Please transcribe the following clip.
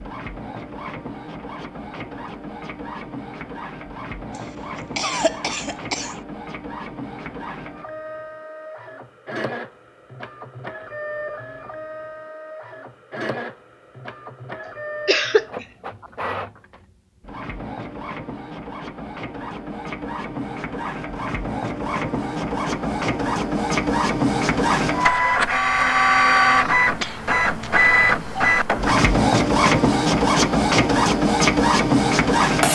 (no speech)